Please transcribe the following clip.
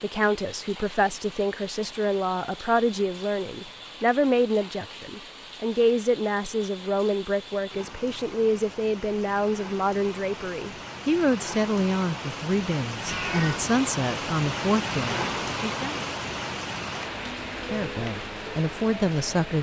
The Countess, who professed to think her sister-in-law a prodigy of learning, never made an objection, and gazed at masses of Roman brickwork as patiently as if they had been mounds of modern drapery. He rode steadily on for 3 days, and at sunset on the 4th day, he found there bed, and afford them the succor